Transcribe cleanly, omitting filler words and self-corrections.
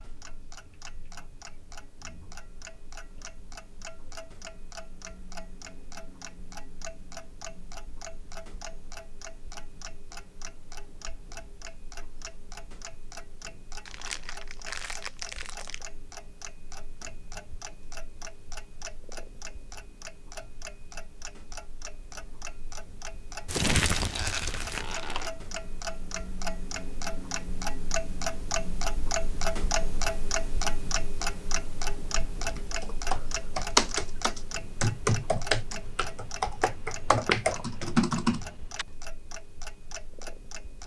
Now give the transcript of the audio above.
(no speech)